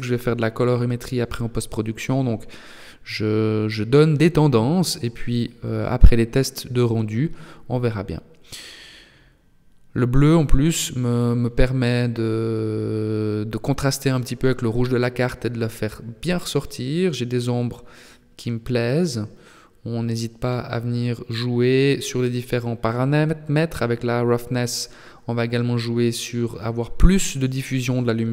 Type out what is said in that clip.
Je vais faire de la colorimétrie après en post-production, donc je donne des tendances et puis après les tests de rendu, on verra bien. Le bleu en plus me permet de contraster un petit peu avec le rouge de la carte et de la faire bien ressortir. J'ai des ombres qui me plaisent. On n'hésite pas à venir jouer sur les différents paramètres. Avec la roughness, on va également jouer sur avoir plus de diffusion de la lumière.